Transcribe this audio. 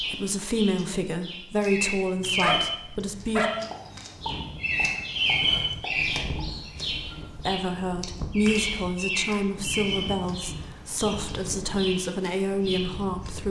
It was a female figure, very tall and slight, but as beautiful ever heard, musical as a chime of silver bells, soft as the tones of an Aeolian harp through